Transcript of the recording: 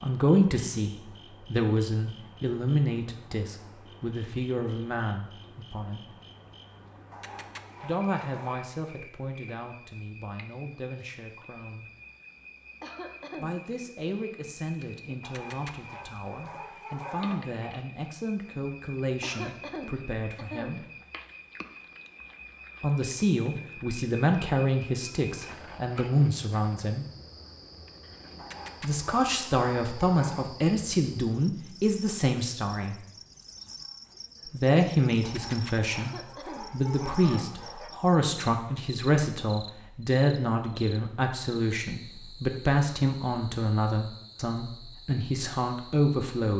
On going to see, there was an illuminated disc with the figure of a man upon it. Dog I had myself had pointed out to me by an old Devonshire crone. By this Eirek ascended into a loft of the tower, and found there an excellent cold collation prepared for him. On the seal we see the man carrying his sticks, and the moon surrounds him. The Scotch story of Thomas of Ercildoune is the same story. There he made his confession, but the priest, horror-struck at his recital, dared not give him absolution, but passed him on to another son, and his heart overflowed